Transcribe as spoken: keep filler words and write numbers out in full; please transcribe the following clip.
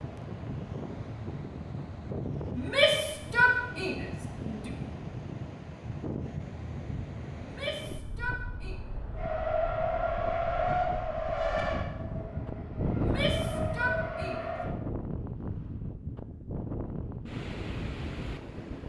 (no speech)